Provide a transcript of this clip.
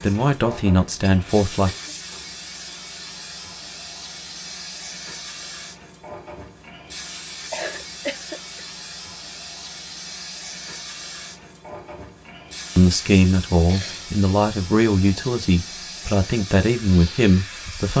Then why doth he not stand forth like... the scheme at all in the light of real utility? But I think that even with him the